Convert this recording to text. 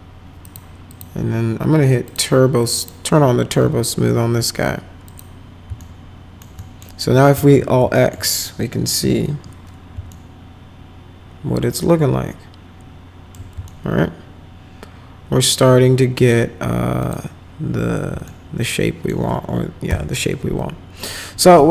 And then I'm going to hit turbo, turn on the turbo smooth on this guy. So now if we Alt X, we can see what it's looking like. All right. We're starting to get the shape we want, or yeah, the shape we want. So